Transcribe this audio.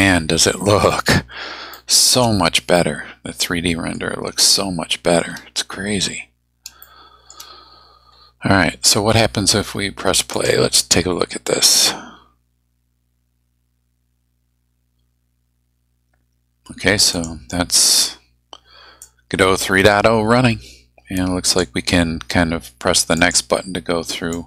Man, does it look so much better. The 3D render looks so much better. It's crazy. Alright, so what happens if we press play? Let's take a look at this. Okay, so that's Godot 3.0 running. And it looks like we can kind of press the next button to go through